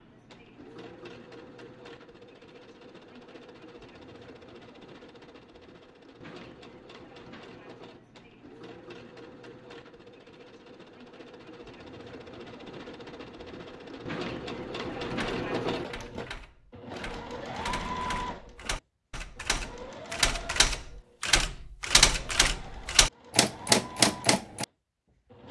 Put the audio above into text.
(no speech)